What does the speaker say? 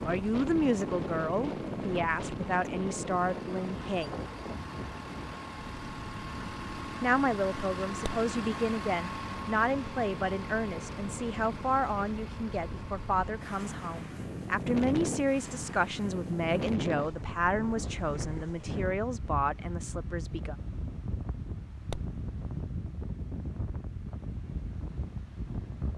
"Are you the musical girl?" he asked without any startling hey. "Now, my little pilgrim, suppose you begin again, not in play but in earnest, and see how far on you can get before Father comes home." After many serious discussions with Meg and Joe, the pattern was chosen, the materials bought, and the slippers begun.